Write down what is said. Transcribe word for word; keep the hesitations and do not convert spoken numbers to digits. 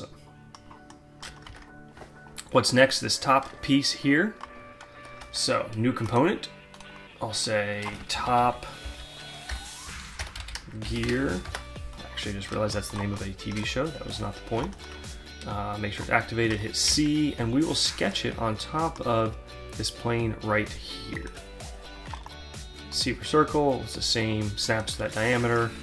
What's next? This top piece here. So, new component. I'll say top gear. Actually, I just realized that's the name of a T V show. That was not the point. Uh, make sure it's activated, hit C, and we will sketch it on top of this plane right here. C for circle, it's the same, snaps to that diameter.